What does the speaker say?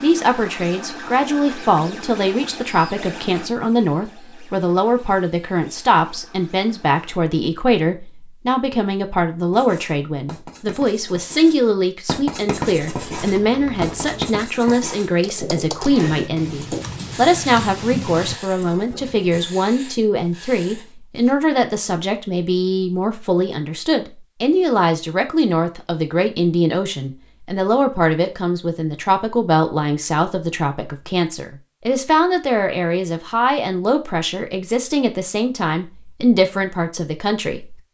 These upper trades gradually fall till they reach the Tropic of Cancer on the north, where the lower part of the current stops and bends back toward the equator, now becoming a part of the lower trade wind. The voice was singularly sweet and clear, and the manner had such naturalness and grace as a queen might envy. Let us now have recourse for a moment to figures 1, 2, and 3, in order that the subject may be more fully understood. India lies directly north of the great Indian Ocean, and the lower part of it comes within the tropical belt lying south of the Tropic of Cancer. It is found that there are areas of high and low pressure existing at the same time in different parts of the country.